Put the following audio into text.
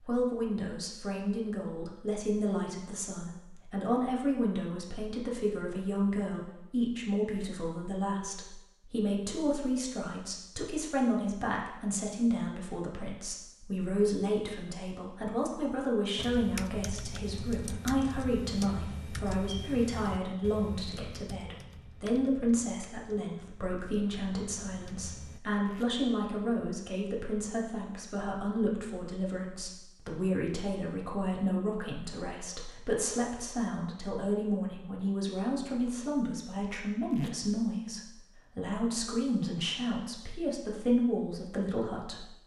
12 windows, framed in gold, let in the light of the sun, and on every window was painted the figure of a young girl, each more beautiful than the last. He made 2 or 3 strides, took his friend on his back, and set him down before the prince. We rose late from table, and whilst my brother was showing our guest to his room, I hurried to mine, for I was very tired and longed to get to bed. Then the princess at length broke the enchanted silence, and, blushing like a rose, gave the prince her thanks for her unlooked-for deliverance. The weary tailor required no rocking to rest, but slept sound till early morning, when he was roused from his slumbers by a tremendous noise. Loud screams and shouts pierced the thin walls of the little hut.